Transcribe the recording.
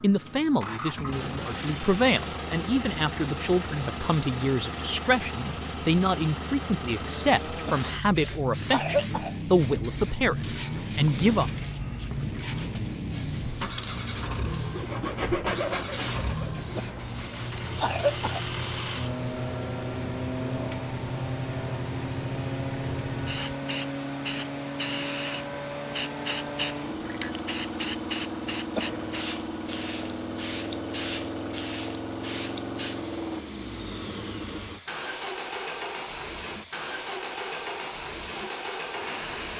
In the family, this rule largely prevails, and even after the children have come to years of discretion, they not infrequently accept, from habit or affection, the will of the parents, and give up.